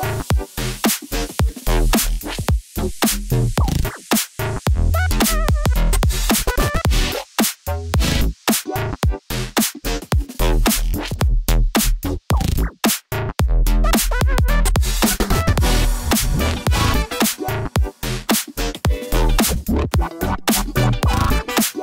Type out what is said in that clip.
(no speech)